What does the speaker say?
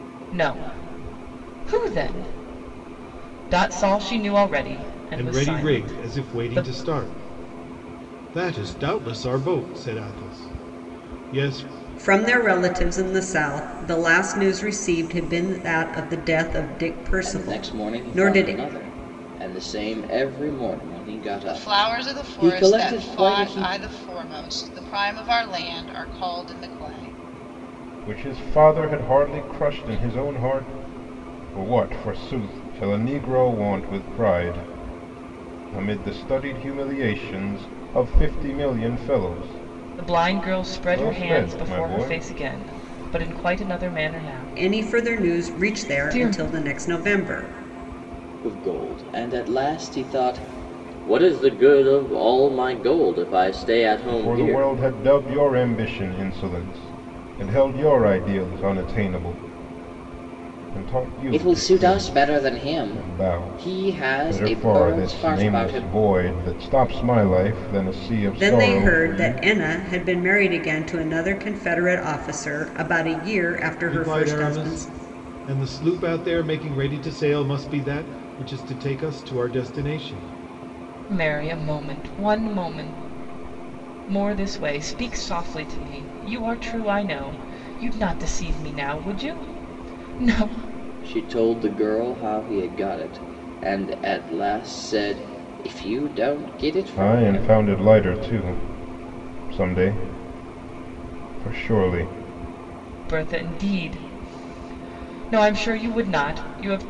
No. Who then? That's all she knew already, and was silent. Ready-rigged, as if waiting to start. That is doubtless our boat, said Athos. Yes. From their relatives in the south, the last news received had been that of the death of Dick Percival. And the next morning he found another, and the same every morning when he got up. The flowers of the forest that fly by the foremost, the prime of our land, are called in the clay. Which his father had hardly crushed in his own heart? For what, forsooth, shall a Negro want with pride, amid the studied humiliations of 50 million fellows? The blind girl spread her hands before her face again, but in quite another manner now. Any further news reached there until the next November. Of gold, and at last he thought, what is the good of all my gold if I stay at home here? For the world had dubbed your ambition insolence, and held your ideals unattainable, and taught you it will suit us better than him. He has a bird's heart about him. Void that stops my life than a sea of sorrow. Then they heard that Enna had been married again to another Confederate officer about a year after her first husband's. And the sloop out there making ready to sail must be that which is to take us to our destination. Mary, a moment, one moment. More this way. Speak softly to me. You are true, I know. You'd not deceive me now, would you? No. She told the girl how he had got it, and at last said, if you don't get it from him... and found it lighter, too. Someday. For surely. Bertha, indeed. No, I'm sure you would not. You have